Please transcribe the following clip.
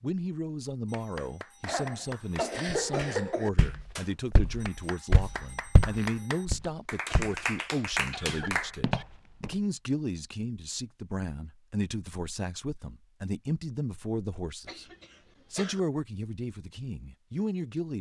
When he rose on the morrow, he set himself and his 3 sons in order, and they took their journey towards Lochlann, and they made no stop but forth through ocean till they reached it. The king's gillies came to seek the bran, and they took the 4 sacks with them, and they emptied them before the horses. Since you are working every day for the king, you and your gillies